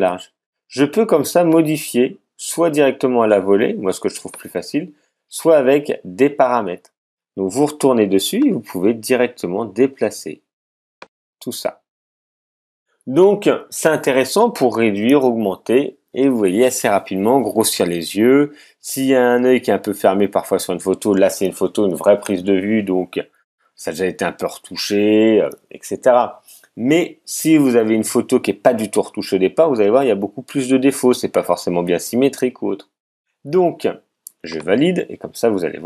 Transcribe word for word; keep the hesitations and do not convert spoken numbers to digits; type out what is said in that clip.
large. Je peux comme ça modifier, soit directement à la volée, moi ce que je trouve plus facile, soit avec des paramètres. Donc vous retournez dessus et vous pouvez directement déplacer tout ça. Donc c'est intéressant pour réduire, augmenter et vous voyez assez rapidement grossir les yeux. S'il y a un œil qui est un peu fermé parfois sur une photo, là c'est une photo, une vraie prise de vue, donc ça a déjà été un peu retouché, et cetera. Mais si vous avez une photo qui n'est pas du tout retouchée au départ, vous allez voir il y a beaucoup plus de défauts, c'est pas forcément bien symétrique ou autre. Donc je valide et comme ça vous allez voir.